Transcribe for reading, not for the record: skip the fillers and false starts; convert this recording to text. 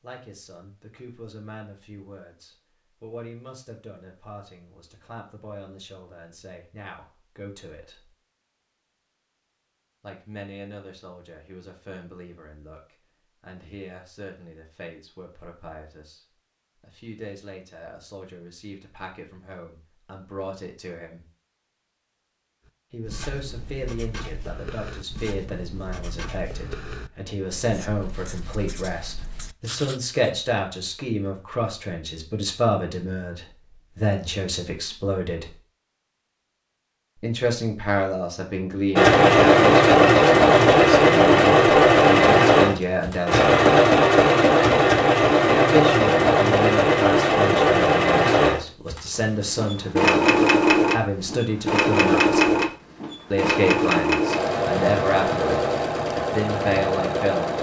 Like his son, the Coop was a man of few words, but what he must have done at parting was to clap the boy on the shoulder and say, "Now, go to it." Like many another soldier, he was a firm believer in luck, and here certainly the fates were propitious. A few days later, a soldier received a packet from home and brought it to him. He was so severely injured that the doctors feared that his mind was affected, and he was sent home for a complete rest. The son sketched out a scheme of cross trenches, but his father demurred. Then Joseph exploded. Interesting parallels have been gleaned in India and elsewhere. Was to send a son to the war, have him study to become an officer. They escaped blindness, and ever after, a thin veil like film